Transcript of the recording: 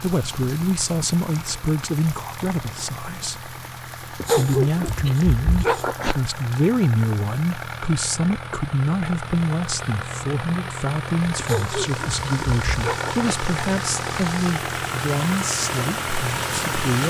To the westward, we saw some icebergs of incredible size. And in the afternoon, just very near one, whose summit could not have been less than 400 fathoms from the surface of the ocean. There was perhaps only one slight patch superior